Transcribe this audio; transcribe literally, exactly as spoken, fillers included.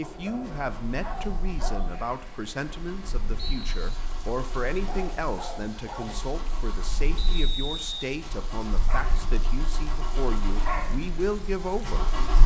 If you have met to reason about presentiments of the future, or for anything else than to consult for the safety of your state upon the facts that you see before you, we will give over.